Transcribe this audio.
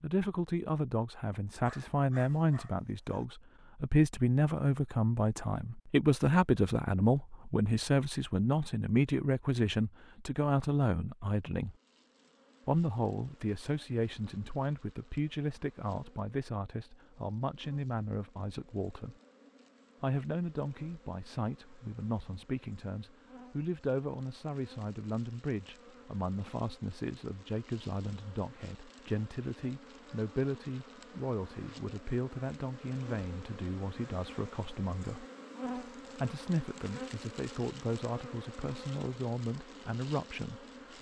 The difficulty other dogs have in satisfying their minds about these dogs appears to be never overcome by time. It was the habit of that animal, when his services were not in immediate requisition, to go out alone, idling. On the whole, the associations entwined with the pugilistic art by this artist are much in the manner of Isaac Walton. I have known a donkey, by sight, we were not on speaking terms, who lived over on the Surrey side of London Bridge, among the fastnesses of Jacob's Island and Dockhead. Gentility, nobility, royalty would appeal to that donkey in vain to do what he does for a costermonger, and to sniff at them as if they thought those articles of personal adornment an eruption